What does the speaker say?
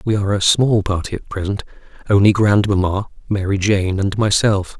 We are a small party at present, only Grandmamma, Mary Jane and myself.